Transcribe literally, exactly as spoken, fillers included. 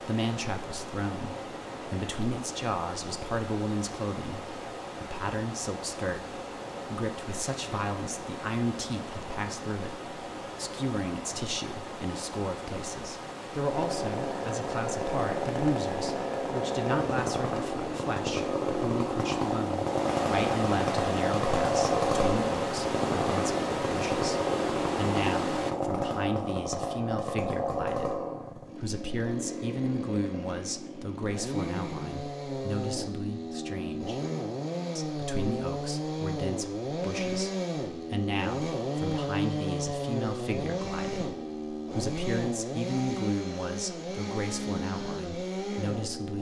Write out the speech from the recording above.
The man-trap was thrown, and between its jaws was part of a woman's clothing, a patterned silk skirt, gripped with such violence that the iron teeth had passed through it, skewering its tissue in a score of places. There were also, as a class apart, the bruisers, which did not lacerate the flesh, but only crushed the bone, right and left of the narrow pass between the oaks and dense bushes. And now, from behind these, a female figure glided, whose appearance, even in the gloom, was, though graceful in outline, noticeably strange. Between the oaks were dense bushes, and now, from behind these, a female figure glided, whose appearance, even in the gloom, was, though graceful in outline, noticeably